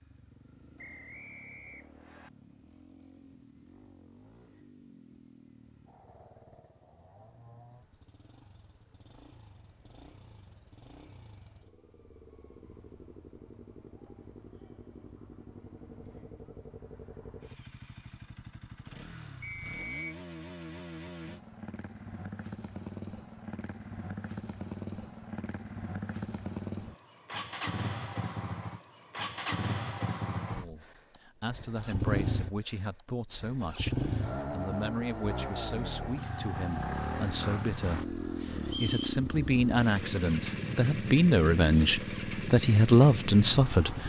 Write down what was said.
As to that embrace of which he had thought so much, and the memory of which was so sweet to him, and so bitter, it had simply been an accident. There had been no revenge. That he had loved and suffered,